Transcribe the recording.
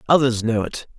Others know it.